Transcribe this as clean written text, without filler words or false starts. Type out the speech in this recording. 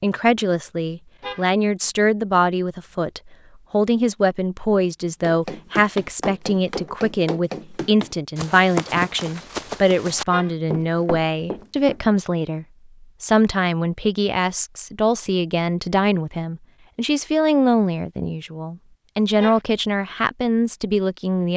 Incredulously, Lanyard stirred the body with a foot, holding his weapon poised as though half expecting it to quicken with instant and violent action, but it responded in no way. The rest of it comes later, sometime when Piggy asks Dulcie again to dine with him, and she's feeling lonelier than usual, and General Kitchener happens to be looking the